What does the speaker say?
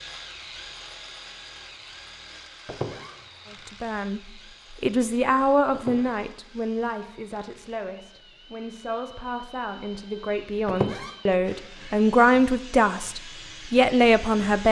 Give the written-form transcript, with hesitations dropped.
To burn. It was the hour of the night when life is at its lowest, when souls pass out into the great beyond, load and grimed with dust, yet lay upon her bed.